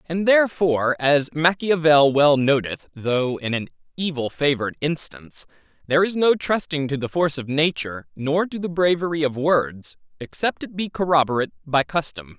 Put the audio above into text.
And therefore, as Machiavel well noteth, though in an evil-favoured instance, there is no trusting to the force of nature, nor to the bravery of words, except it be corroborate by custom.